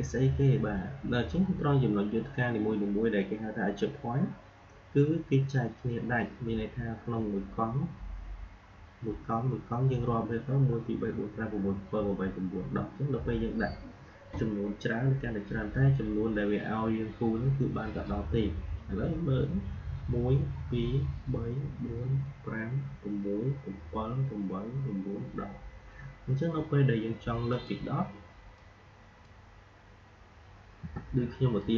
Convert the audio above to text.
sẽ cái bà là chính trong dùng nội dung ca thì mùi để cái hai đại chụp khói cứ cái chai hiện đại như này theo không một con nhưng rồi về có mua bị bảy buồn ra một bài buồn đọc rất là bây giờ đại chùm luôn trắng cái này tràn tay chùm luôn để về ao dương khu nó cứ ban cả đó tiền lấy lớn muối phí bấy 4 gram cùng muối cùng bốn đọc chắc nó bây giờ trong lớp kịch đó được khi một